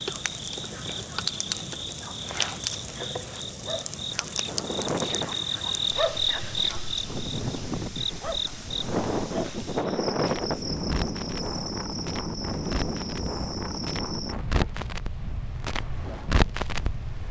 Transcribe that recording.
(no speech)